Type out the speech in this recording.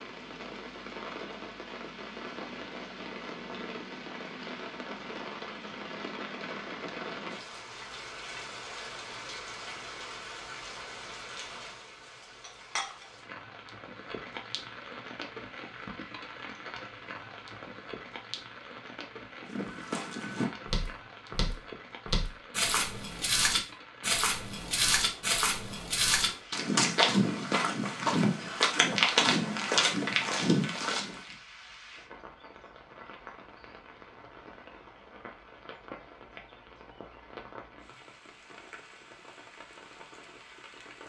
(no speech)